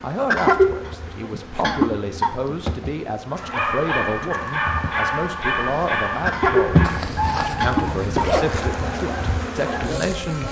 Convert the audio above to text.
I heard afterwards that he was popularly supposed to be as much afraid of a woman as most people are of a mad dog, which accounted for his precipitate explanation